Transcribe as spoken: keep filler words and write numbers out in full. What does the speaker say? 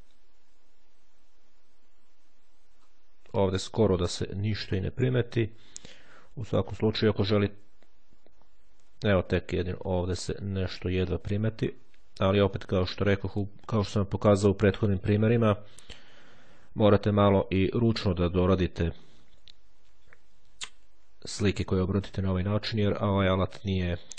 Ovdje skoro da se ništa i ne primeti. U svakom slučaju ako želi, evo tek jedino ovdje se nešto jedva primeti, ali opet kao što rekao, kao što sam pokazao u prethodnim primjerima, morate malo i ručno da doradite slike koje obrodite na ovaj način, jer ovaj alat nije